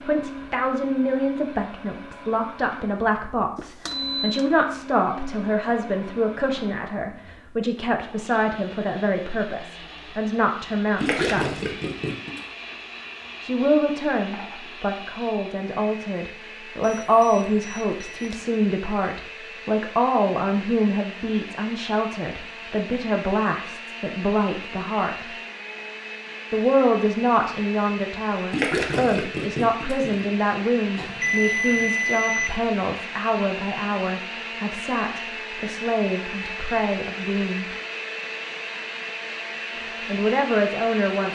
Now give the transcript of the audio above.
20,000 millions of banknotes locked up in a black box, and she would not stop till her husband threw a cushion at her, which he kept beside him for that very purpose, and knocked her mouth shut. She will return, but cold and altered, like all whose hopes too soon depart, like all on whom have beat unsheltered the bitter blasts that blight the heart. The world is not in yonder tower, earth is not prisoned in that room, neath whose dark panels, hour by hour, have sat the slave and prey of gloom. And whatever its owner once